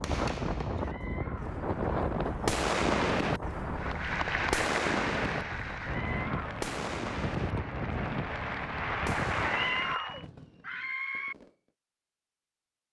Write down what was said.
(no speech)